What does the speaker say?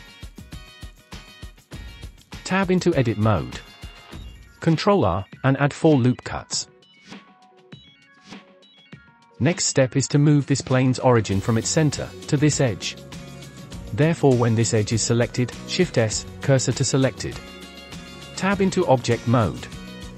Tab into edit mode. Ctrl-R, and add 4 loop cuts. Next step is to move this plane's origin from its center, to this edge. Therefore when this edge is selected, Shift-S, cursor to selected. Tab into object mode.